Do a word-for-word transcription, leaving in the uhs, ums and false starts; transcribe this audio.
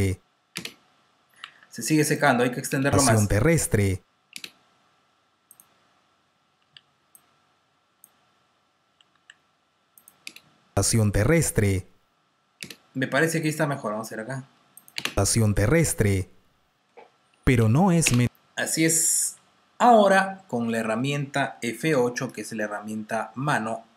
Se sigue secando, hay que extenderlo más. Terrestre. Estación terrestre. Me parece que está mejor, vamos a ver acá. Estación terrestre. Pero no es... Así es. Ahora, con la herramienta F ocho, que es la herramienta mano,